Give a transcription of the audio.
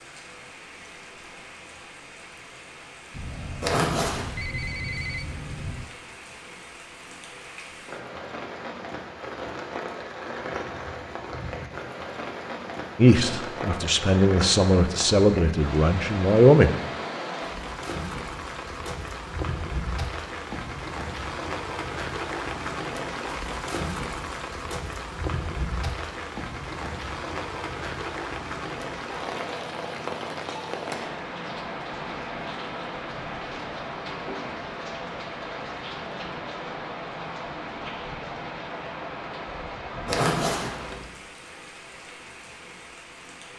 East after spending the summer at a celebrated ranch in Wyoming.